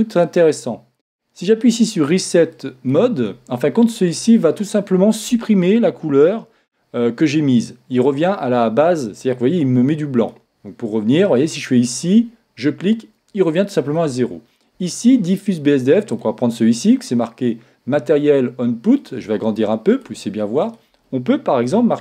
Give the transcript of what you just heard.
Intéressant. Si j'appuie ici sur Reset Mode, en fin de compte, celui-ci va tout simplement supprimer la couleur que j'ai mise. Il revient à la base, c'est-à-dire que vous voyez, il me met du blanc. Donc pour revenir, vous voyez, si je fais ici, je clique, il revient tout simplement à 0. Ici, Diffuse BSDF, donc on va prendre celui-ci, que c'est marqué Matériel Input, je vais agrandir un peu, plus c'est bien voir. On peut par exemple marquer